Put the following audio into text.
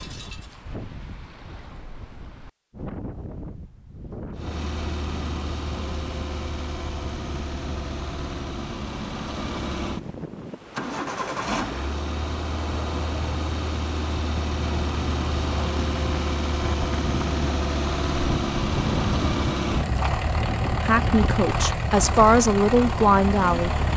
Hackney coach as far as a little blind alley.